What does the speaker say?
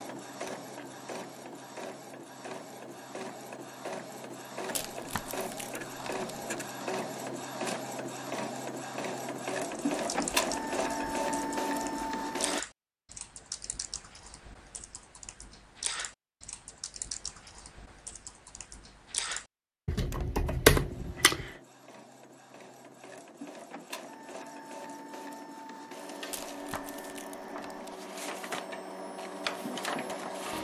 (no speech)